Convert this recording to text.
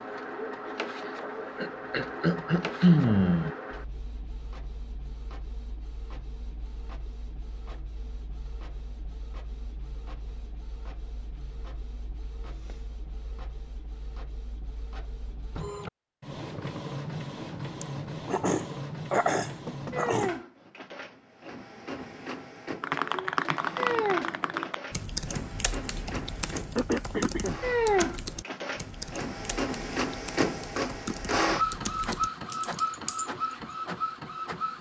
(no speech)